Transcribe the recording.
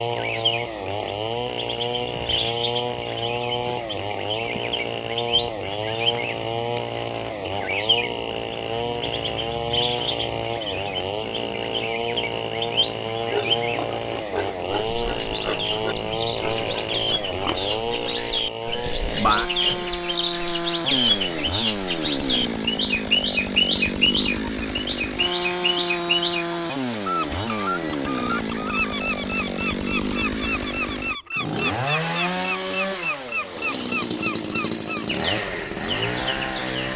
(no speech)